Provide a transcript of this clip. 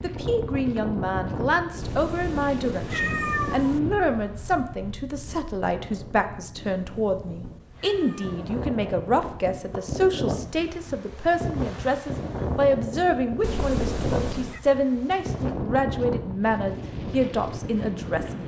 The pea-green young man glanced over in my direction, and murmured something to the satellite whose back was turned toward me. Indeed, you can make a rough guess at the social status of the person he addresses by observing which one of his 27 nicely graduated manners he adopts in addressing him.